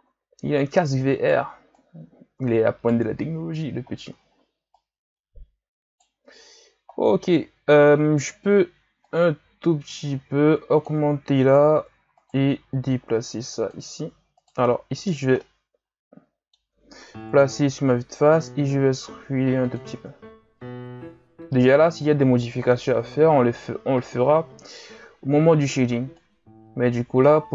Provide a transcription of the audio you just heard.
Il a un casque VR. Il est à pointe de la technologie, le petit. Ok, je peux un tout petit peu augmenter là et déplacer ça ici. Alors ici je vais placer sur ma vue de face et je vais scroller un tout petit peu. Déjà là, s'il y a des modifications à faire, on le fera au moment du shading. Mais du coup là,